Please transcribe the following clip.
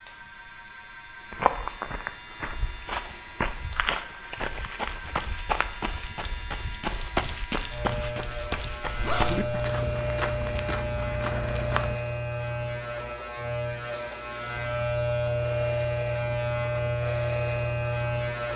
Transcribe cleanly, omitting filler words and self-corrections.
(no speech)